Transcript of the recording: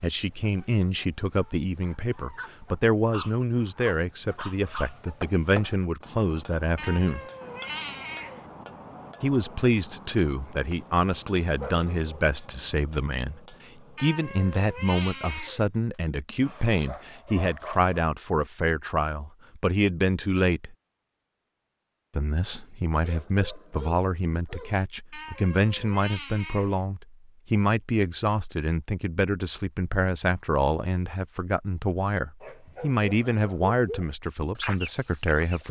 As she came in, she took up the evening paper, but there was no news there except to the effect that the convention would close that afternoon. He was pleased, too, that he honestly had done his best to save the man. Even in that moment of sudden and acute pain, he had cried out for a fair trial, but he had been too late. Than this, he might have missed the volor he meant to catch, the convention might have been prolonged. He might be exhausted and think it better to sleep in Paris after all and have forgotten to wire. He might even have wired to Mr. Phillips and the secretary have